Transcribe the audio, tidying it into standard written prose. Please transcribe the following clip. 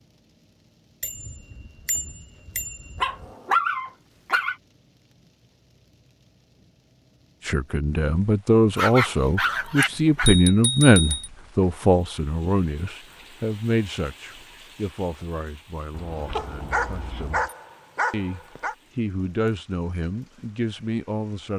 Condemn, but those also which the opinion of men, though false and erroneous, have made such, if authorized by law and custom. He who does know him gives me all the